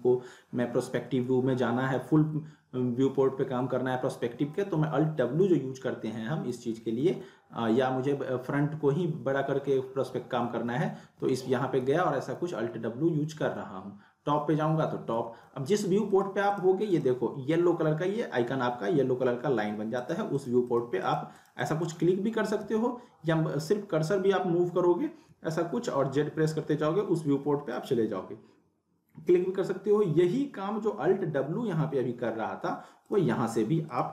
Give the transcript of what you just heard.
को मैं prospective view में जाना है, फुल व्यू पोर्ट पे काम करना है प्रोस्पेक्टिव के, तो मैं Alt W जो यूज करते हैं हम इस चीज़ के लिए, या मुझे फ्रंट को ही बड़ा करके प्रोस्पेक्ट काम करना है तो इस यहाँ पे गया और ऐसा कुछ Alt W यूज कर रहा हूँ। टॉप पे जाऊंगा तो टॉप, अब जिस व्यू पोर्ट पे आप होगे ये देखो येलो कलर का ये आइकन आपका येलो कलर का लाइन बन जाता है, उस व्यू पोर्ट पे आप ऐसा कुछ क्लिक भी कर सकते हो या सिर्फ कर्सर भी आप मूव करोगे ऐसा कुछ और जेड प्रेस करते जाओगे उस व्यू पोर्ट पे आप चले जाओगे, क्लिक भी कर सकते हो। यही काम जो Alt W यहाँ पे अभी कर रहा था वो यहाँ से भी आप